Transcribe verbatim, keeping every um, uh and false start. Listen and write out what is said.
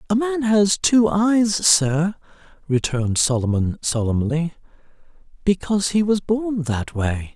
"A man has two eyes, sir," returned Solomon solemnly, "because he was born that way."